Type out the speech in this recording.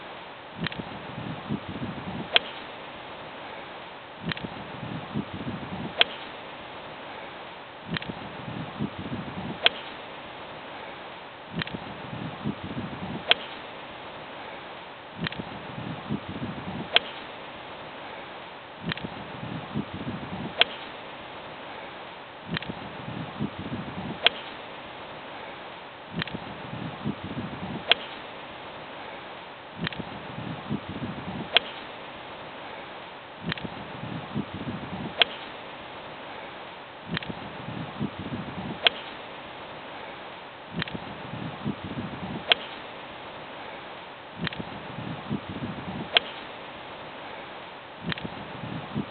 (no speech)